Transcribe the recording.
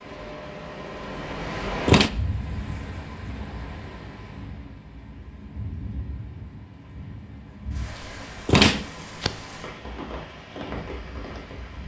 (no speech)